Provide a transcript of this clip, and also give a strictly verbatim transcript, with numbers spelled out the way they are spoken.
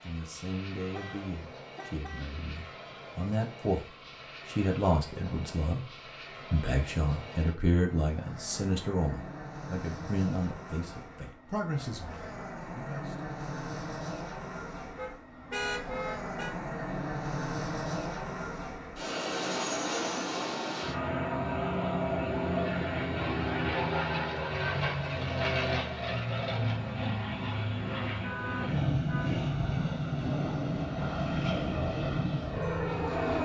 on the same day of the year she had married me. On that portal she had lost Edward's love, and Bagshaw had appeared like a sinister omen, like a grin on the face of fate. Progress is made.